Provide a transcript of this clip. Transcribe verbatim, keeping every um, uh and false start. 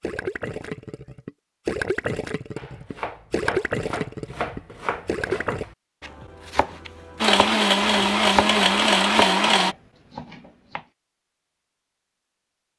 (no speech)